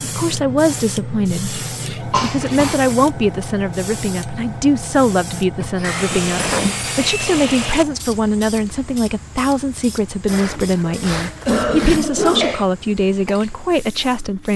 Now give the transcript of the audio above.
Of course I was disappointed, because it meant that I won't be at the center of the ripping up, and I do so love to be at the center of ripping up. The chicks are making presents for one another, and something like 1,000 secrets have been whispered in my ear. He paid us a social call a few days ago, and quite a chest and frame